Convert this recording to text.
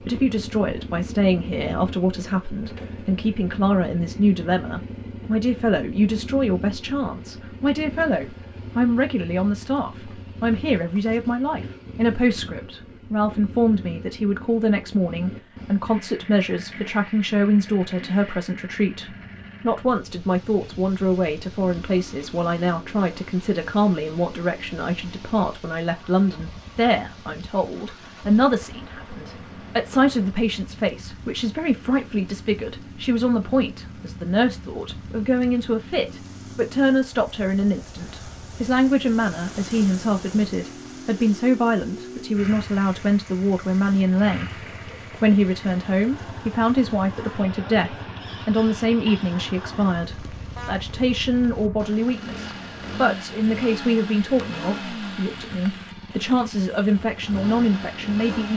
But if you destroy it by staying here after what has happened, and keeping Clara in this new dilemma, my dear fellow, you destroy your best chance. My dear fellow, I'm regularly on the staff. I'm here every day of my life. In a postscript, Ralph informed me that he would call the next morning and concert measures for tracking Sherwin's daughter to her present retreat. Not once did my thoughts wander away to foreign places while I now tried to consider calmly in what direction I should depart when I left London. There, I'm told, another scene happened. At sight of the patient's face, which is very frightfully disfigured, she was on the point, as the nurse thought, of going into a fit, but Turner stopped her in an instant. His language and manner, as he himself admitted, had been so violent that he was not allowed to enter the ward where Mannion lay. When he returned home, he found his wife at the point of death, and on the same evening she expired. Agitation or bodily weakness. But in the case we have been talking of, he looked at me, the chances of infection or non-infection may be